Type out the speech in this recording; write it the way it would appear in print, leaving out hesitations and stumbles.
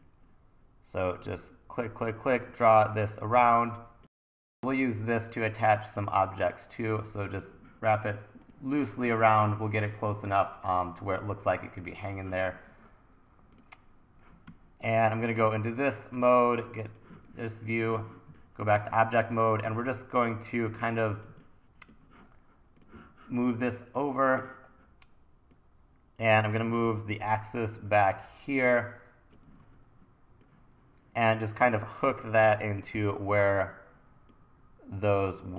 So just click, click, click, draw this around. We'll use this to attach some objects too, so just wrap it loosely around. We'll get it close enough to where it looks like it could be hanging there. And I'm going to go into this mode, get this view, go back to object mode, and we're just going to kind of move this over. And I'm going to move the axis back here and just kind of hook that into where those